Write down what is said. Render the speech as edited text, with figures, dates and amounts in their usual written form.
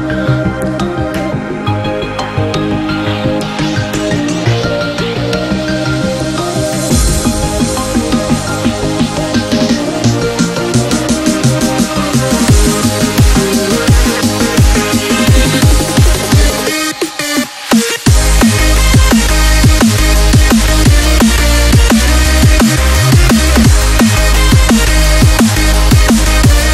(no speech)